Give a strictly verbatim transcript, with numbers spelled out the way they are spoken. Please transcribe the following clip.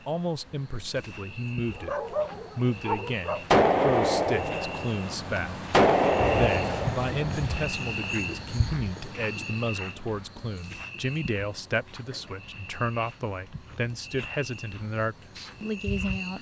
Almost imperceptibly he moved it, moved it again, froze stiff as Clune spat. Then, by infinitesimal degrees, continued to edge the muzzle toward Clune. Jimmie Dale stepped to the switch and turned off the light, then stood hesitant in the darkness, gazing out